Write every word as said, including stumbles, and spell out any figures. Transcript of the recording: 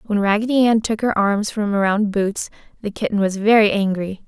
When Raggedy Ann took her arms from around Boots, the kitten was very angry.